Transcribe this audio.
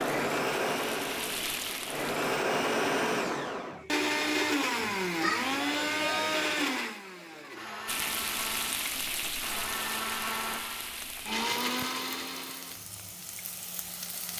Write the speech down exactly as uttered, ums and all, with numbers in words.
(no speech)